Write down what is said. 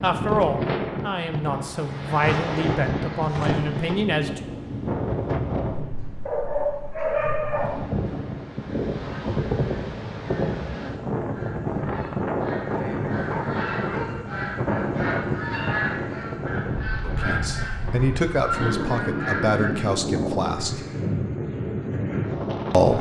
After all, I am not so violently bent upon my own opinion as to... And he took out from his pocket a battered cowskin flask.